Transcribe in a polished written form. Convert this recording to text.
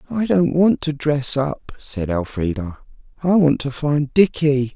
"I don't want to dress up," said Elfrida. "I want to find Dickie."